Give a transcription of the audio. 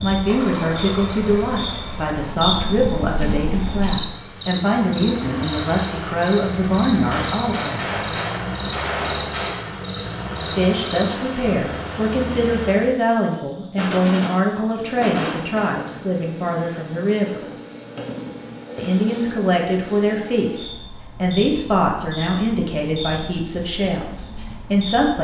My fingers are tickled to delight by the soft ripple of a baby's laugh, and find amusement in the lusty crow of the barnyard also. Fish thus prepared were considered very valuable and formed an article of trade with the tribes living farther from the river. The Indians collected for their feasts, and these spots are now indicated by heaps of shells. In some places,